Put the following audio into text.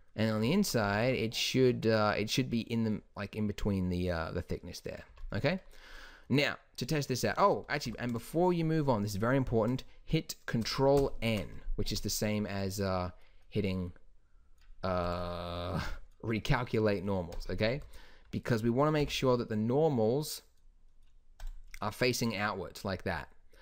And on the inside, it should be in the in between the thickness there. Okay. Now to test this out. Oh, actually, and before you move on, this is very important. Hit Control N, which is the same as hitting recalculate normals. Okay, because we want to make sure that the normals are facing outwards like that.